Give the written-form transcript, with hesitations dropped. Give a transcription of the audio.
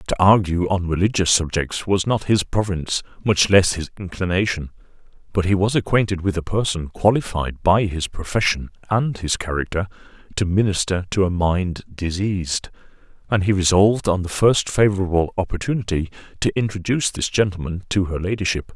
To argue on religious subjects was not his province, much less his inclination, but he was acquainted with a person qualified by his profession and his character to minister to a mind diseased, and he resolved on the first favourable opportunity to introduce this gentleman to her ladyship.